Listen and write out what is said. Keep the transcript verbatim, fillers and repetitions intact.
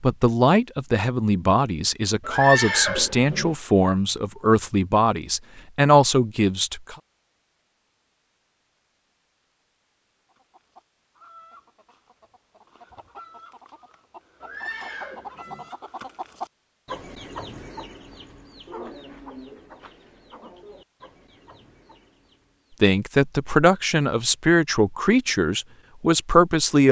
But the light of the heavenly bodies is a cause of substantial forms of earthly bodies, and also gives to color. Think that the production of spiritual creatures was purposely